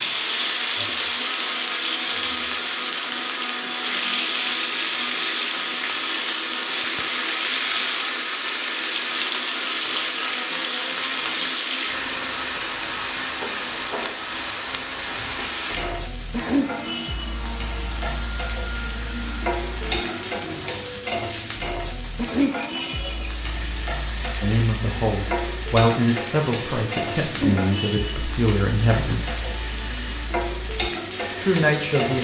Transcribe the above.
The name of the hole, while in its several parts it kept the names of its peculiar inhabitants. True knights shall be